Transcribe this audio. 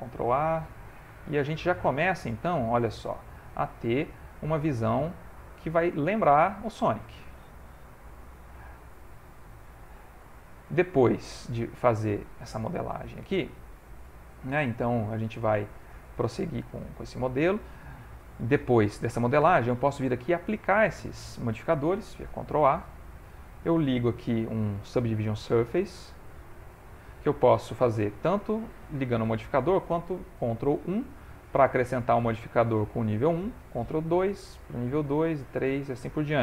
Ctrl A, e a gente já começa então, olha só, a ter uma visão que vai lembrar o Sonic. Depois de fazer essa modelagem aqui, né, então a gente vai prosseguir com esse modelo. Depois dessa modelagem, eu posso vir aqui e aplicar esses modificadores, via Ctrl A. Eu ligo aqui um Subdivision Surface, que eu posso fazer tanto ligando o modificador, quanto Ctrl 1 para acrescentar um modificador com nível 1, Ctrl 2 para o nível 2, 3 e assim por diante.